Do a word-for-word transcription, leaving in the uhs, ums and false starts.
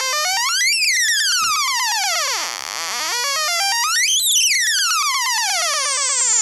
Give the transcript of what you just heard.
(no speech)